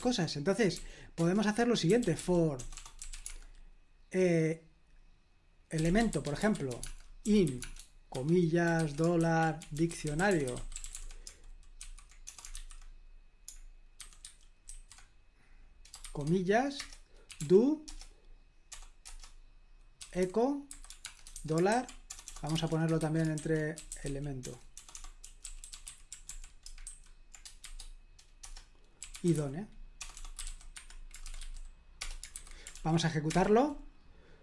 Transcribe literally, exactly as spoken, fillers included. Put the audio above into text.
cosas. Entonces podemos hacer lo siguiente: for eh, elemento, por ejemplo, in comillas dólar diccionario comillas do echo dólar, vamos a ponerlo también entre elemento y done. Vamos a ejecutarlo.